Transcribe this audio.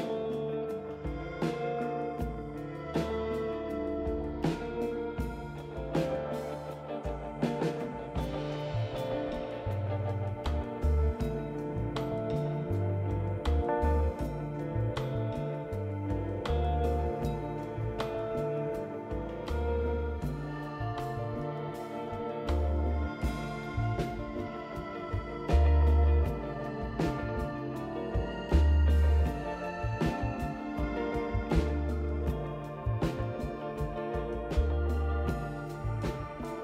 (no speech)